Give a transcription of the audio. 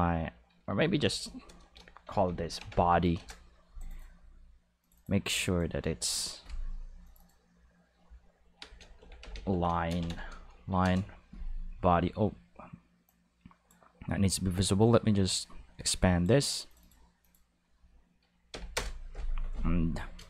or maybe just call this body. Make sure that it's line body. Oh, that needs to be visible. Let me just expand this, and